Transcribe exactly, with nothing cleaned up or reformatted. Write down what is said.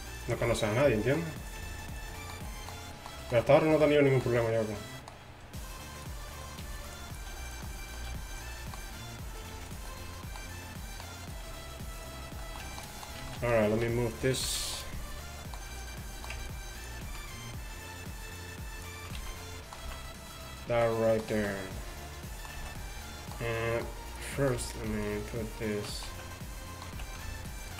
No conoce a nadie, ¿entiendes? Pero hasta ahora no he tenido ningún problema yo con... Alright, let me move this. That right there. And first, let me put this